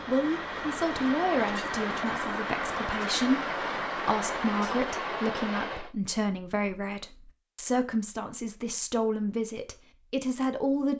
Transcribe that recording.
"Will you consult a lawyer as to your chances of exculpation?" asked Margaret, looking up, and turning very red. "Circumstances this stolen visit. It has had all the